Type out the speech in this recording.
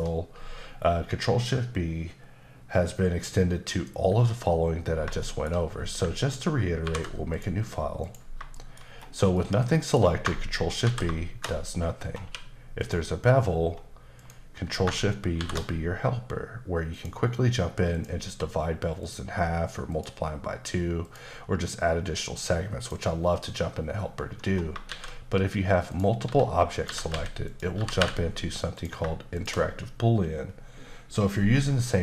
Control-Shift-B has been extended to all of the following that I just went over. So just to reiterate, we'll make a new file. So with nothing selected, Control-Shift-B does nothing. If there's a bevel, Control-Shift-B will be your helper, where you can quickly jump in and just divide bevels in half or multiply them by 2, or just add additional segments, which I love to jump into helper to do. But if you have multiple objects selected, it will jump into something called interactive Boolean. So if you're using the same